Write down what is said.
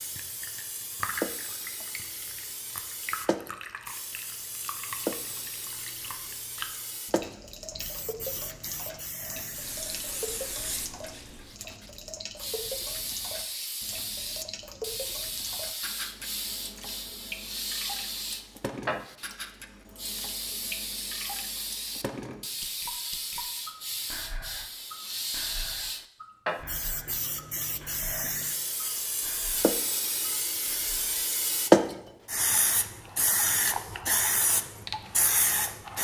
(no speech)